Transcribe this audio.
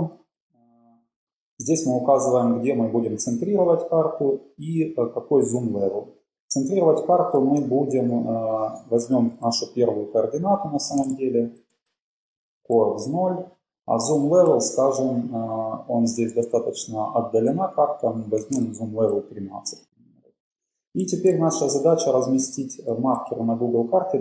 Здесь мы указываем, где мы будем центрировать карту и какой zoom level. Центрировать карту мы будем, возьмем нашу первую координату на самом деле, coords 0, а zoom level, скажем, он здесь достаточно отдалена карта, мы возьмем zoom level 13. И теперь наша задача разместить маркеры на Google карте